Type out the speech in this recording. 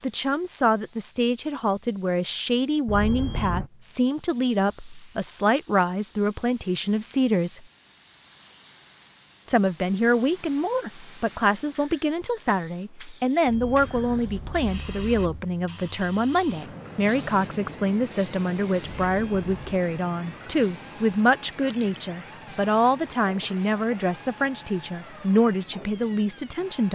The chums saw that the stage had halted where a shady, winding path seemed to lead up a slight rise through a plantation of cedars. Some have been here a week and more, but classes won't begin until Saturday, and then the work will only be planned for the real opening of the term on Monday. Mary Cox explained the system under which Briarwood was carried on, too, with much good nature, but all the time she never addressed the French teacher, nor did she pay the least attention to